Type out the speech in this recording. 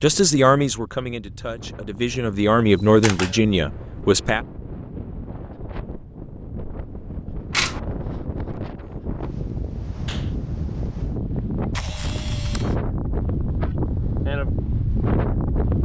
Just as the armies were coming into touch, a division of the Army of Northern Virginia was passed.